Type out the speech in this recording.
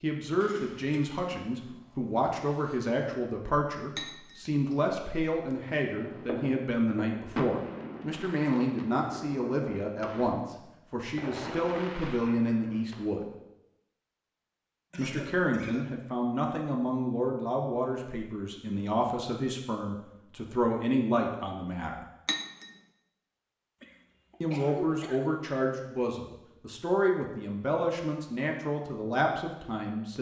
He observed that James Hutchings, who watched over his actual departure, seemed less pale and haggard than he had been the night before. Mr. Manley did not see Olivia at once, for she was still in the pavilion in the East Wood. Mr. Carrington had found nothing among Lord Loudwater's papers in the office of his firm to throw any light on the matter. William Roper's overcharged bosom. The story, with the embellishments natural to the lapse of time,